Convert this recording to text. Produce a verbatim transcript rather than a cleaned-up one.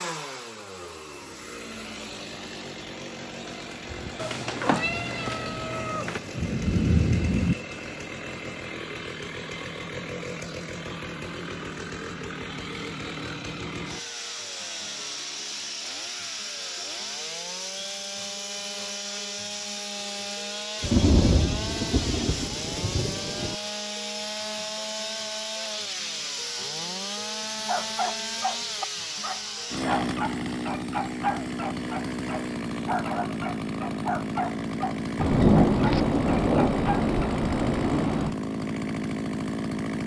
(no speech)